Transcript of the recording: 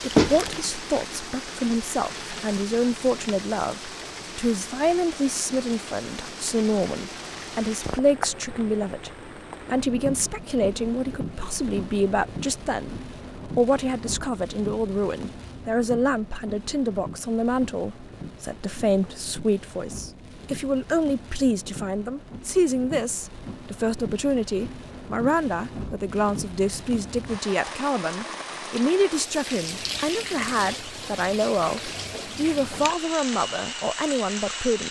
It brought his thoughts back from himself and his own fortunate love to his violently smitten friend, Sir Norman, and his plague-stricken beloved, and he began speculating what he could possibly be about just then, or what he had discovered in the old ruin. "There is a lamp and a tinderbox on the mantel," said the faint, sweet voice. "If you will only please to find them." Seizing this, the first opportunity, Miranda, with a glance of displeased dignity at Caliban, immediately struck in. "I never had, that I know of, either father or mother, or anyone but Prudence